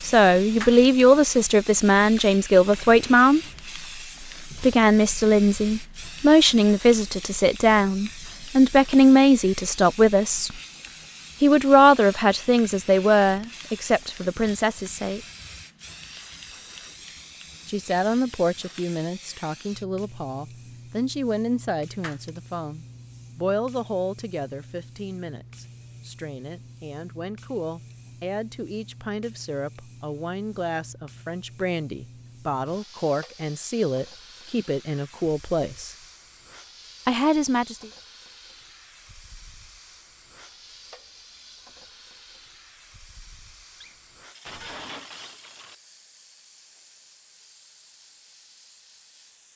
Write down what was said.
"So, you believe you're the sister of this man, James Gilverthwaite, ma'am?" began Mr. Lindsey, motioning the visitor to sit down, and beckoning Maisie to stop with us. He would rather have had things as they were, except for the princess's sake. She sat on the porch a few minutes talking to little Paul, then she went inside to answer the phone. Boil the whole together 15 minutes. Strain it, and when cool, add to each pint of syrup a wineglass of French brandy. Bottle, cork, and seal it. Keep it in a cool place. I had His Majesty.